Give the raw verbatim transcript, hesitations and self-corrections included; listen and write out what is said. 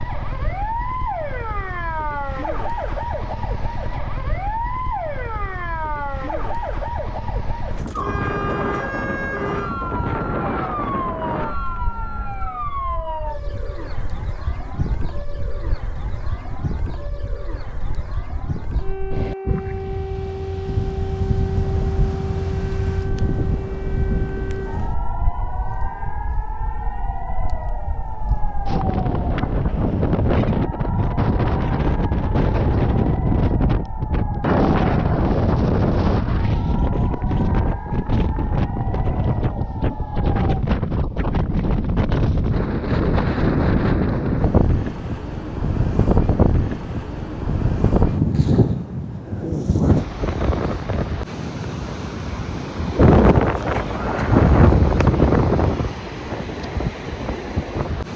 (no speech)